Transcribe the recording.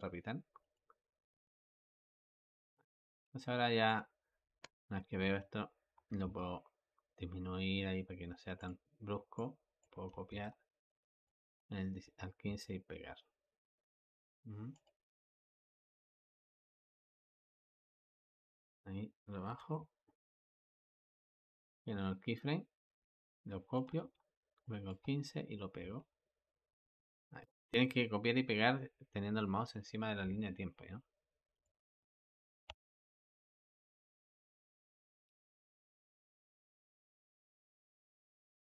repiten. Pues ahora ya, una vez que veo esto, lo puedo disminuir ahí para que no sea tan brusco. Puedo copiar al 15 y pegar. Ahí lo bajo. Lleno el keyframe. Lo copio. Vengo al 15 y lo pego. Ahí. Tienen que copiar y pegar teniendo el mouse encima de la línea de tiempo, ¿no?